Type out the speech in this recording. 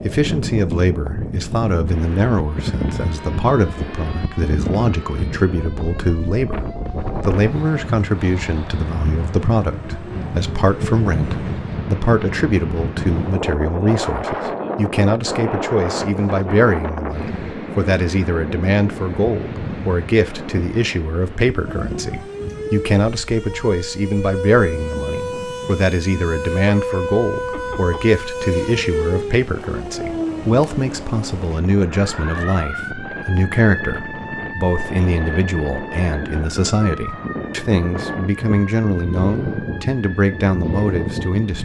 Efficiency of labor is thought of in the narrower sense as the part of the product that is logically attributable to labor. The laborer's contribution to the value of the product, as part from rent, the part attributable to material resources. You cannot escape a choice even by burying the money, for that is either a demand for gold or a gift to the issuer of paper currency. You cannot escape a choice even by burying the money, for that is either a demand for gold or a gift to the issuer of paper currency. Wealth makes possible a new adjustment of life, a new character, both in the individual and in the society. Things, becoming generally known, tend to break down the motives to industry.